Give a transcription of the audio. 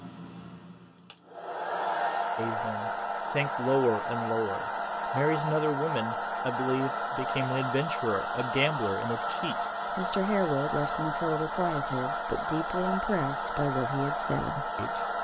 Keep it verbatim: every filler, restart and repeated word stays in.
sank lower and lower. Marries another woman, I believe, became an adventurer, a gambler, and a cheat. Mister Harewood left him a little quieted, but deeply impressed by what he had said.